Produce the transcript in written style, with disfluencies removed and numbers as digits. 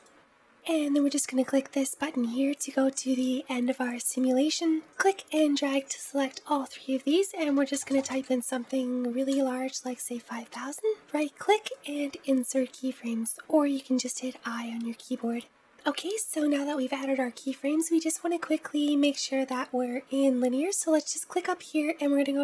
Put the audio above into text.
And then we're just going to click this button here to go to the end of our simulation. Click and drag to select all 3 of these, and we're just going to type in something really large, like say 5,000. Right click and insert keyframes, or you can just hit I on your keyboard. Okay, so now that we've added our keyframes, we just want to quickly make sure that we're in linear. So let's just click up here and we're going to go